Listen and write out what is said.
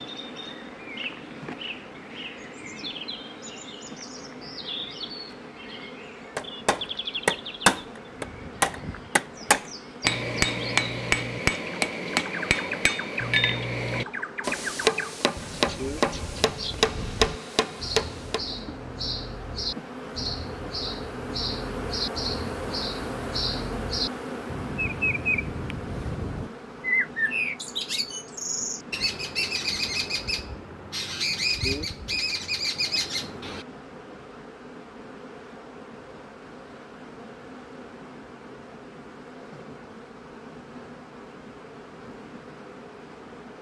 (no speech)